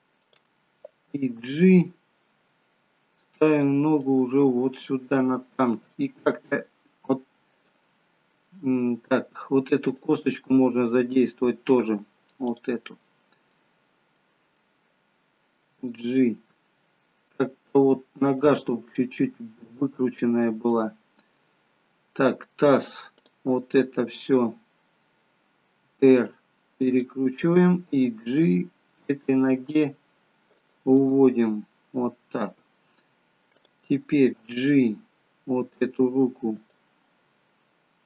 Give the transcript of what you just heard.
И G ставим ногу уже вот сюда на танк. И как-то вот так, вот эту косточку можно задействовать тоже. Вот эту. G. Как-то вот нога, чтобы чуть-чуть выкрученная была. Так, таз. Вот это все. R. Перекручиваем. И G этой ноге уводим. Вот так. Теперь G. Вот эту руку